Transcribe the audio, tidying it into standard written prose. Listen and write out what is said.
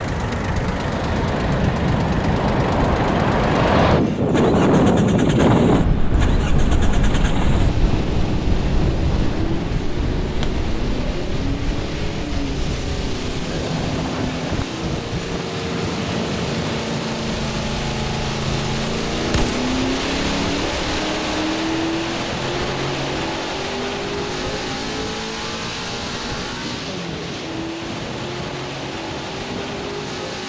(no speech)